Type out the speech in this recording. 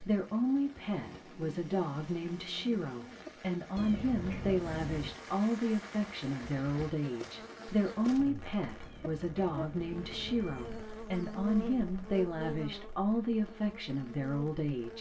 Their only pet was a dog named Shiro, and on him they lavished all the affection of their old age. Their only pet was a dog named Shiro, and on him they lavished all the affection of their old age.